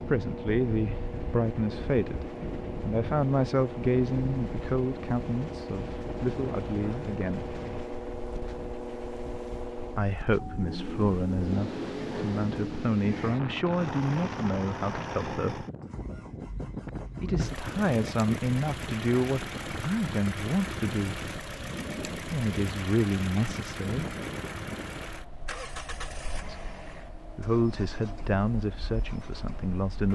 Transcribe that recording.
Presently the brightness faded, and I found myself gazing at the cold countenance of Little Ugly again. I hope Miss Flora knows enough to mount her pony, for I'm sure I do not know how to help her. It is tiresome enough to do what I don't want to do, when it is really necessary. He holds his head down as if searching for something lost in the